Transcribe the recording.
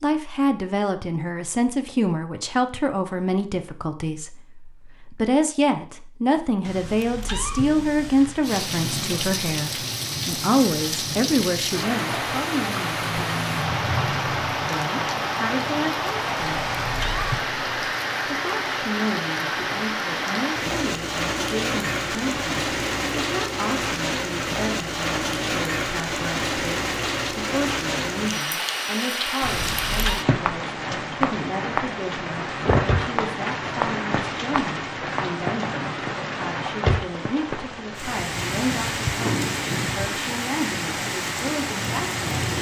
Life had developed in her a sense of humor which helped her over many difficulties. But as yet, nothing had availed to steel her against a reference to her hair. And always, everywhere she went, how did they have the thought she knew that the answer was only was not awesome to be better and this part couldn't let her forgive her that she was that fond of Miss Jones and then she was in any particular part and then Dr. Thomas heard she imagined that she was really fascinated